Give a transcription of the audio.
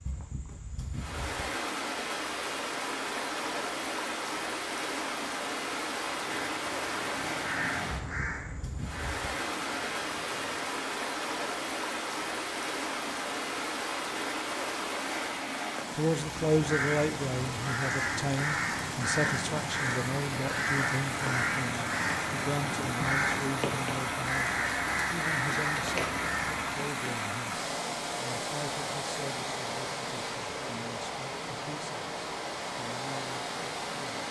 Towards the close of the late rain, he had obtained the satisfaction of an old drooping from the ground, the grant of an immense region of open water. Even his own self told him, in spite of his services with the people, in respect to peace.